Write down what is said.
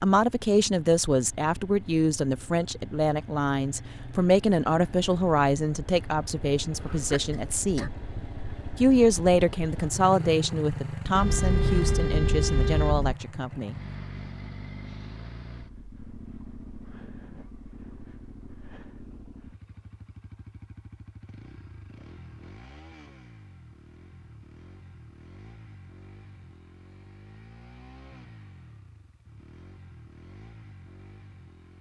A modification of this was afterward used on the French Atlantic lines for making an artificial horizon to take observations for position at sea. A few years later came the consolidation with the Thomson-Houston interest in the General Electric Company.